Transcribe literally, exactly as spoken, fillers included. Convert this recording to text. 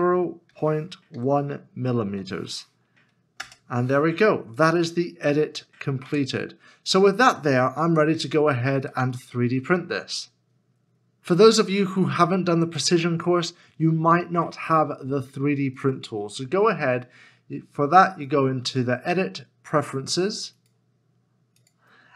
zero point one millimeters. And there we go. That is the edit completed. So with that there, I'm ready to go ahead and three D print this. For those of you who haven't done the Precision course, you might not have the three D print tool. So go ahead. For that, you go into the Edit Preferences.